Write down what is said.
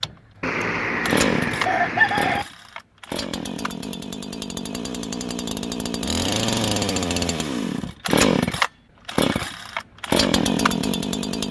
(no speech)